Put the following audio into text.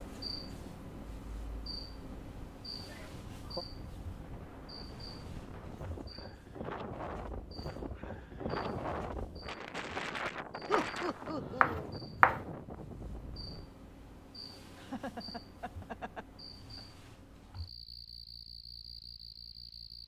(no speech)